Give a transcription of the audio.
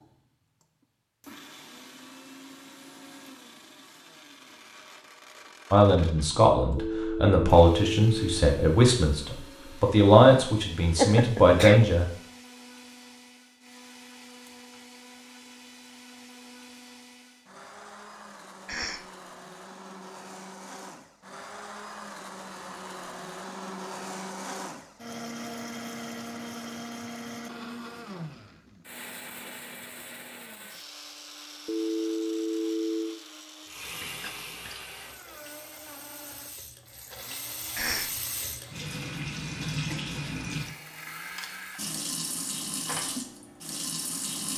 Ireland and Scotland and the politicians who sat at Westminster, but the alliance which had been cemented by danger